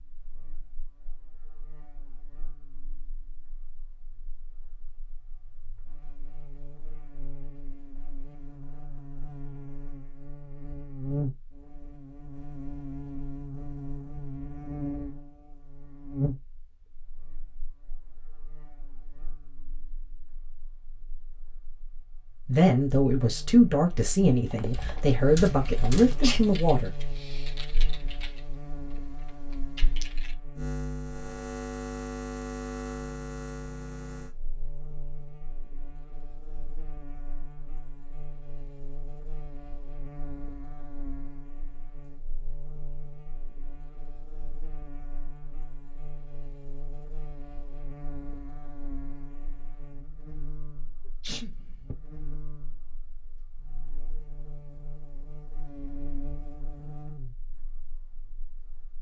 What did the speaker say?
Then, though it was too dark to see anything, they heard the bucket lifted from the water.